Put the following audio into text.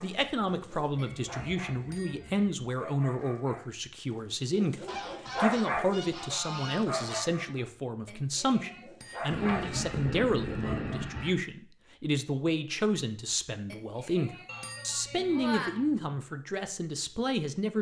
The economic problem of distribution really ends where owner or worker secures his income. Giving a part of it to someone else is essentially a form of consumption, and only secondarily a mode of distribution. It is the way chosen to spend the wealth income. Spending of income for dress and display has never